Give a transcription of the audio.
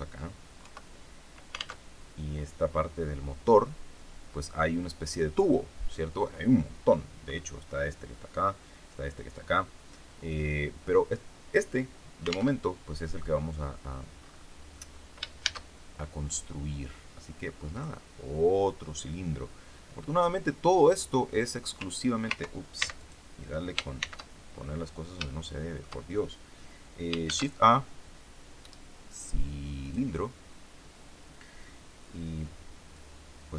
acá. Y esta parte del motor, pues hay una especie de tubo, ¿cierto? Hay un montón. De hecho, está este que está acá, está este que está acá. Pero este, de momento, pues es el que vamos a construir. Así que, pues nada, otro cilindro. Afortunadamente, todo esto es exclusivamente... Ups, y darle con poner las cosas donde no se debe, por Dios. Shift A, cilindro. Y